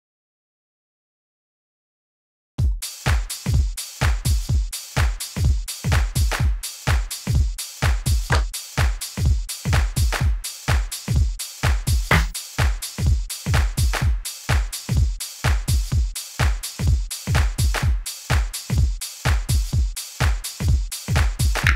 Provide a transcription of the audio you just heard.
(no speech)